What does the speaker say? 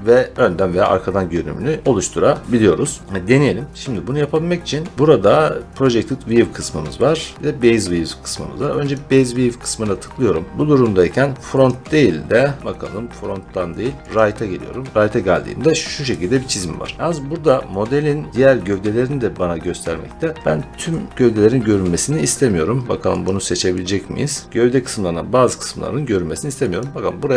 ve önden veya arkadan görünümünü oluşturabiliyoruz. Deneyelim. Şimdi bunu yapabilmek için burada Projected View kısmımız var. Bir de Base View kısmımız var. Önce Base View kısmına tıklıyorum. Bu durumdayken front değil de bakalım fronttan değil right'a geliyorum. Right'a geldiğimde şu şekilde bir çizim var. Yalnız burada modelin diğer gövdelerini de bana göstermekte. Ben tüm gövdelerin görünmesini istemiyorum. Bakalım bunu seçebilecek miyiz? Gövde kısımlarından bazı kısımların görünmesini istemiyorum. Bakalım buraya